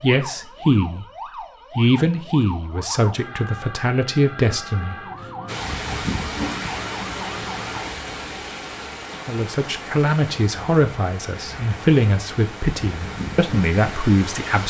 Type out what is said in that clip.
Yes, even he was subject to the fatality of destiny. All of such calamities horrifies us, and filling us with pity. Certainly that proves the absolute